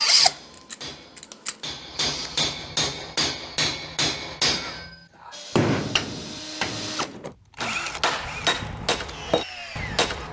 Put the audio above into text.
(no speech)